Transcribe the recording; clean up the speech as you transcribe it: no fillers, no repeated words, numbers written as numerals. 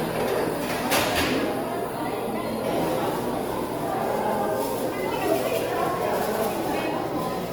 (no speech)